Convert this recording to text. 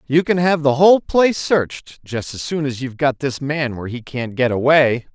You can have the whole place searched just as soon as you've got this man where he can't get away.